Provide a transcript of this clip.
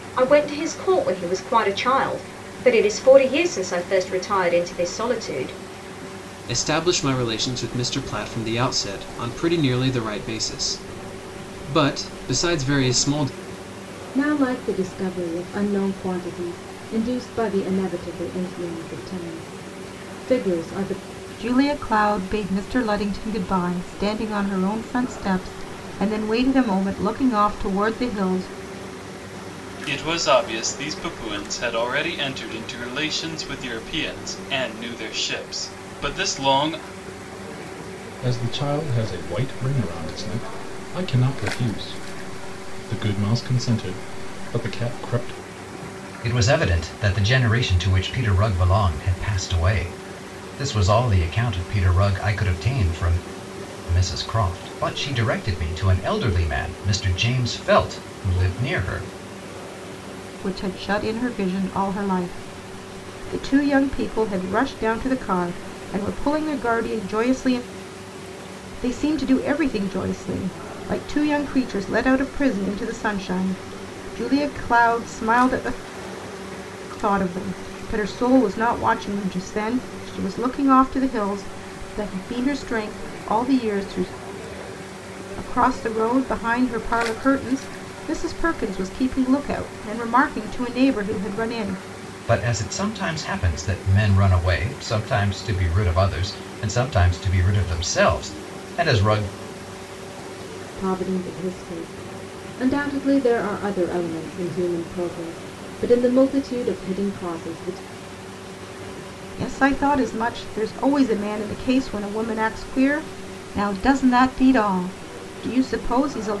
I went to his court when he was quite a child, but it is 40 years since I first retired into this solitude. Established my relations with Mr. Platt from the outset on pretty nearly the right basis. But, besides various small... Now like the discovery of unknown quantities induced by the inevitable influence of time. Figures are the... Julia Cloud bade Mr. Luddington goodbye, standing on her own front steps, and then waited a moment looking off toward the hills. It was obvious these Papuans had already entered into relations with Europeans and knew their ships. But this long... As the child has a white ring around its neck, I cannot refuse. The good mouse consented, but the cat crept. It was evident that the generation to which Peter Rugg belonged had passed away. This was all the account of Peter Rugg I could obtain from Mrs. Croft, but she directed me to an elderly man, Mr. James Felt, who lived near her, which had shut in her vision all her life. The two young people had rushed down to the car and were pulling their guardian joyously. They seemed to do everything joyously, like two young creatures let out of prison into the sunshine. Julia Cloud smiled at the thought of them, but her soul was not watching them just then. She was looking off to the hills that had been her strength all the years through. Across the road behind her parlor curtains, Mrs. Perkins was keeping lookout and remarking to a neighbor who had run in. But as it sometimes happens that men run away, sometimes to be rid of others, and sometimes to be rid of themselves, and as Rugg... Providence of history. Undoubtedly there are other elements in human progress, but in the multitude of hidden causes which... Yes, I thought as much. There's always a man in the case when a woman acts queer. Now doesn't that beat all? Do you suppose he's a